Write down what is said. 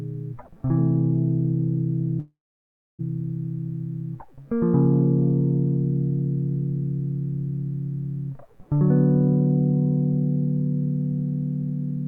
(no speech)